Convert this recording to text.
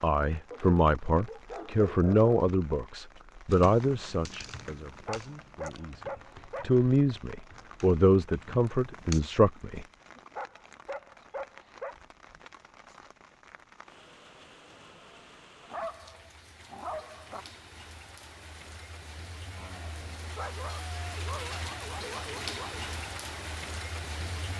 I, for my part, care for no other books, but either such as are pleasant and easy to amuse me, or those that comfort and instruct me.